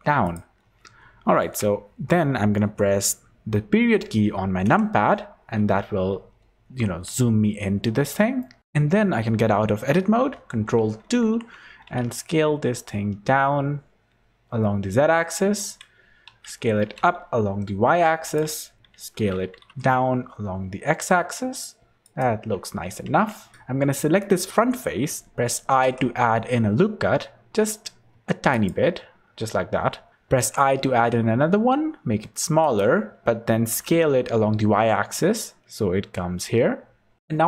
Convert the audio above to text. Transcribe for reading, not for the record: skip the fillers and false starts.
down. All right, so then I'm going to press the period key on my numpad, and that will, zoom me into this thing. And then I can get out of edit mode, Ctrl+2, and scale this thing down along the Z-axis, scale it up along the Y-axis, scale it down along the X-axis. That looks nice enough. I'm going to select this front face, press I to add in a loop cut, just a tiny bit, just like that. Press I to add in another one, make it smaller, but then scale it along the Y-axis so it comes here. And now